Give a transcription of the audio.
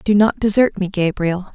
Do not desert me, Gabriel.